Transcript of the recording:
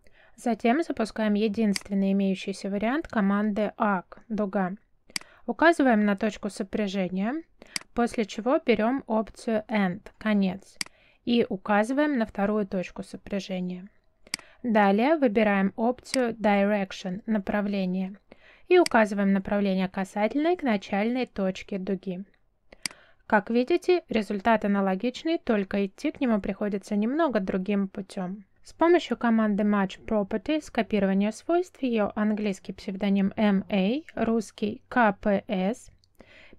Затем запускаем единственный имеющийся вариант команды ACK дуга. Указываем на точку сопряжения, после чего берем опцию End конец и указываем на вторую точку сопряжения. Далее выбираем опцию Direction направление и указываем направление касательной к начальной точке дуги. Как видите, результат аналогичный, только идти к нему приходится немного другим путем. С помощью команды Match Property скопирование свойств, ее английский псевдоним MA, русский KPS,